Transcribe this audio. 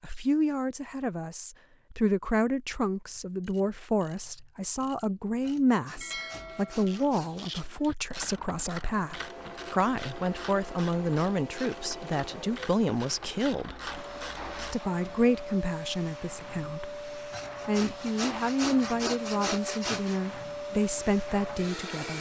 A few yards ahead of us, through the crowded trunks of the dwarf forest, I saw a grey mass like the wall of a fortress across our path. Cry went forth among the Norman troops that Duke William was killed. Justified great compassion at this account, and he having invited Robinson to dinner, they spent that day together.